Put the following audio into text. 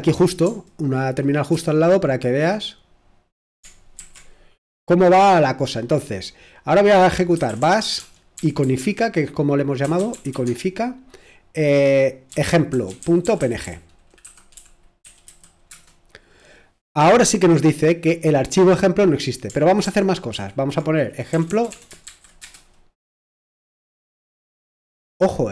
Aquí justo, una terminal justo al lado para que veas cómo va la cosa. Entonces, ahora voy a ejecutar bash iconifica, que es como le hemos llamado, iconifica, ejemplo.png. Ahora sí que nos dice que el archivo ejemplo no existe, pero vamos a hacer más cosas. Vamos a poner ejemplo. Ojo,